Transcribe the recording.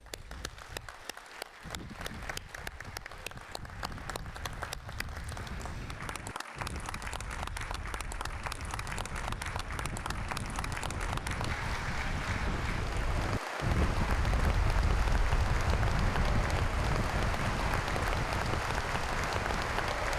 (no speech)